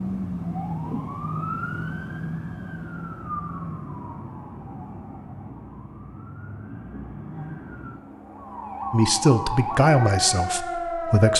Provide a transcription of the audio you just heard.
Me still to beguile myself with